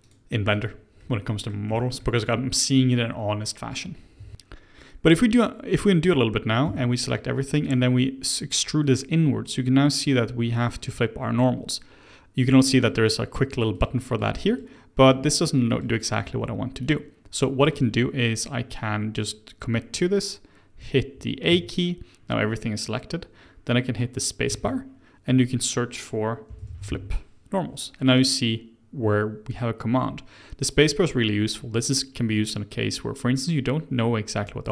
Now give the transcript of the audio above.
inventor when it comes to models, because I'm seeing it in an honest fashion. But if we undo a little bit now and we select everything and then we extrude this inwards, you can now see that we have to flip our normals. You can also see that there is a quick little button for that here, but this doesn't do exactly what I want to do. So what I can do is I can just commit to this, hit the A key, now everything is selected. Then I can hit the spacebar and you can search for flip normals. And now you see where we have a command. The spacebar is really useful. This can be used in a case where, for instance, you don't know exactly what the